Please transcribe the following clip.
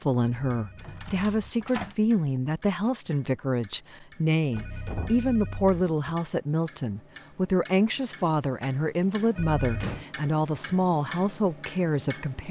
hopeful in her to have a secret feeling that the Helston vicarage, nay, even the poor little house at Milton, with her anxious father and her invalid mother, and all the small household cares of